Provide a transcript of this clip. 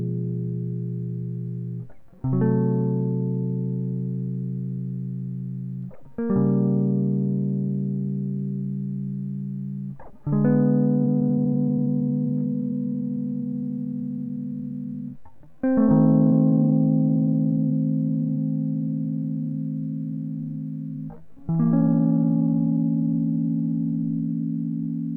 (no speech)